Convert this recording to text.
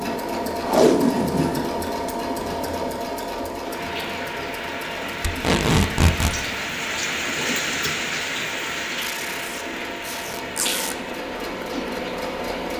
(no speech)